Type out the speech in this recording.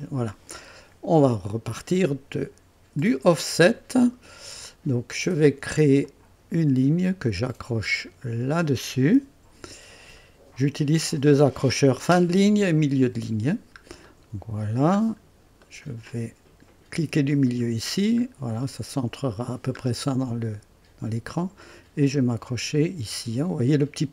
Voilà. On va repartir du offset. Donc je vais créer une ligne que j'accroche là-dessus. J'utilise ces deux accrocheurs fin de ligne et milieu de ligne. Donc voilà, je vais cliquer du milieu ici. Voilà, ça centrera à peu près ça dans l'écran. Et je vais m'accrocher ici. Hein. Vous voyez le petit